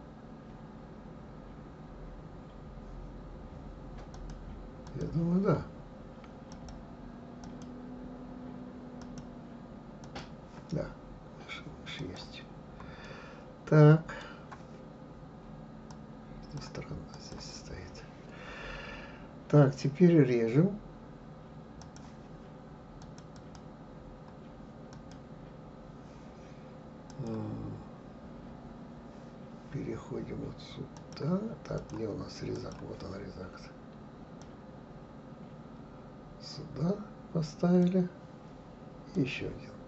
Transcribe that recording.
Я думаю, да. Да, мышь есть. Так. Странно здесь стоит. Так, теперь режем. Переходим вот сюда. Так, где у нас резак? Вот он, резак. Сюда поставили. И еще один.